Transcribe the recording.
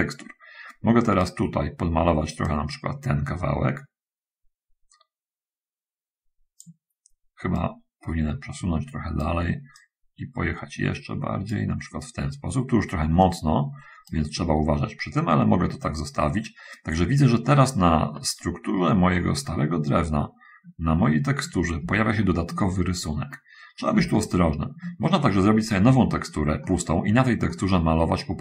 tekstur. Mogę teraz tutaj podmalować trochę na przykład ten kawałek. Chyba powinienem przesunąć trochę dalej i pojechać jeszcze bardziej, na przykład w ten sposób. Tu już trochę mocno, więc trzeba uważać przy tym, ale mogę to tak zostawić. Także widzę, że teraz na strukturze mojego starego drewna, na mojej teksturze pojawia się dodatkowy rysunek. Trzeba być tu ostrożnym. Można także zrobić sobie nową teksturę pustą i na tej teksturze malować po